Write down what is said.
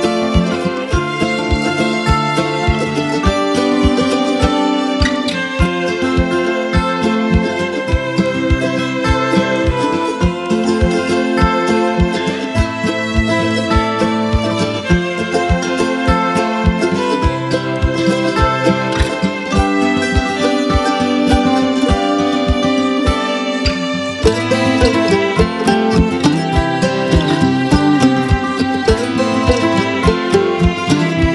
(no speech)